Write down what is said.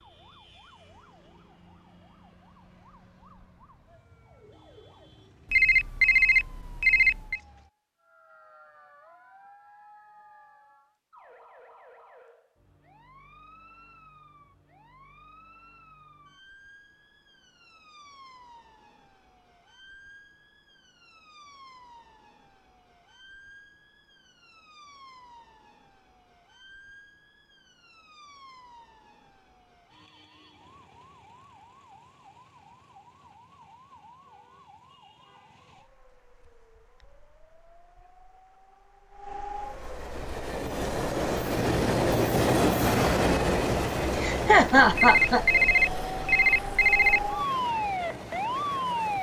Ha ha ha ha!